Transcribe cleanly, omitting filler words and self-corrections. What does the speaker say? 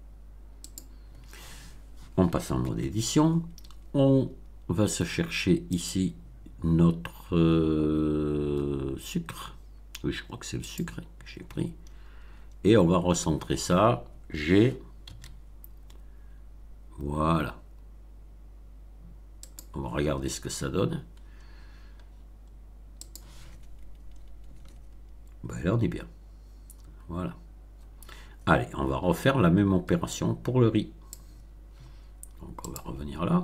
On passe en mode édition. On va se chercher ici notre sucre. Oui, je crois que c'est le sucre que j'ai pris. Et on va recentrer ça. Voilà. On va regarder ce que ça donne. Ben là, on est bien. Voilà. Allez, on va refaire la même opération pour le riz. Donc, on va revenir là.